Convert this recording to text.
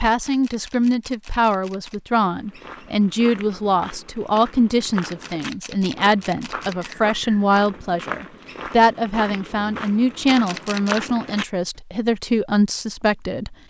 passing discriminative power was withdrawn, and Jude was lost to all conditions of things in the advent of a fresh and wild pleasure, that of having found a new channel for emotional interest hitherto unsuspected,